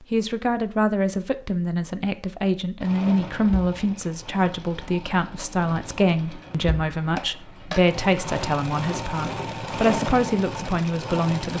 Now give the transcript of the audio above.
He is regarded rather as a victim than as an active agent in the many criminal offences chargeable to the account of Starlight's gang. Jim overmuch. Bad taste, I tell him on his part. But I suppose he looks upon you as belonging to the